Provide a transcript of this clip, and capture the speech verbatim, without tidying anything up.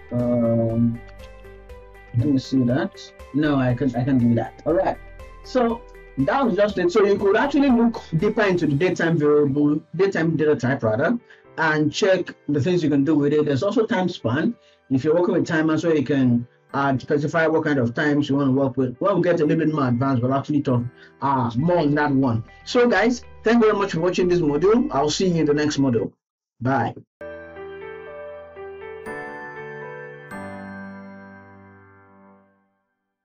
Um, let me see that. No, I can I can do that. All right. So that was just it. So you could actually look deeper into the datetime variable, datetime data type rather, and check the things you can do with it. There's also time span. If you're working with timers, where you can uh, specify what kind of times you want to work with. When we get a little bit more advanced, we'll actually talk uh, more on that one. So guys, thank you very much for watching this module. I'll see you in the next module. Bye.